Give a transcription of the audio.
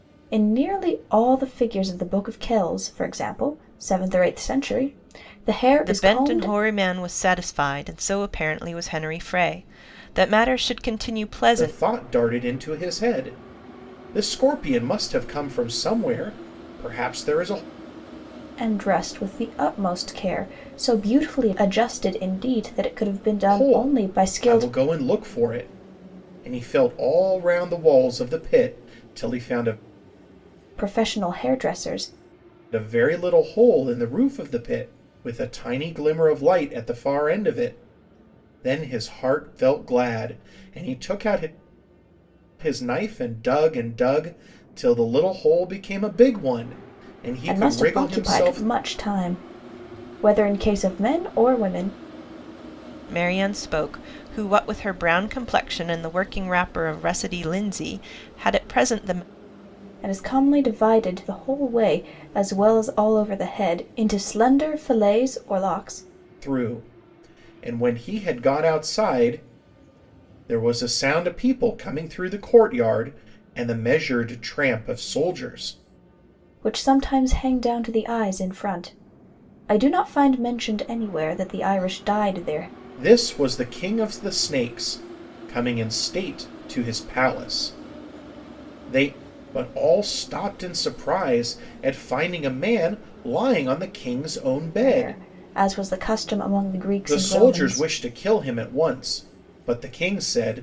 In nearly all the figures of the Book of Kells, for example, 7th or 8th century, the hair is combed. The bent and hoary man was satisfied, and so apparently was Henry Frey, that matters should continue pleasant. The thought darted into his head. The scorpion must have come from somewhere. Perhaps there is a... And dressed with the utmost care, so beautifully adjusted indeed that it could have been done only by skilled... I will go and look for it. And he felt all round the walls of the pit till he found professional hairdressers. A very little hole in the roof of the pit, with a tiny glimmer of light at the far end of it. Then his heart felt glad, and he took out his knife and dug till the little hole became a big one, and he could wriggle himself. Much time, whether in case of men or women. Marianne spoke, who, what with her brown complexion and the working wrapper of russety linsey, had at present the and is commonly divided the whole way, as well as all over the head, into slender fillets or locks. Through, and when he had got outside, there was a sound of people coming through the courtyard, and the measured tramp of soldiers, which sometimes hang down to the eyes in front. I do not find mentioned anywhere that the Irish died there. This was the King of the Snakes, coming in state to his palace. But all stopped in surprise at finding a man lying on the king's own bed, as was the custom among the Greeks and Romans. The soldiers wished to kill him at once, but the king said,